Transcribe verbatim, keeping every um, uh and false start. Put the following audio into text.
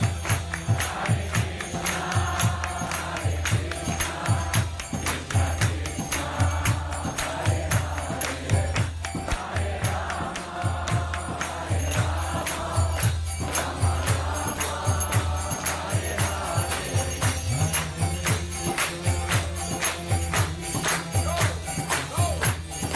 (no speech)